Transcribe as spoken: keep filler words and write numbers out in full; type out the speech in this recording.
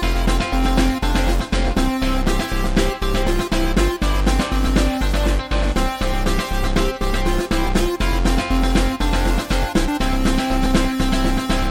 (no speech)